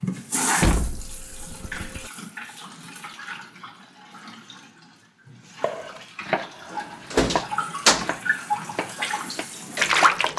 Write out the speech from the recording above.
(no speech)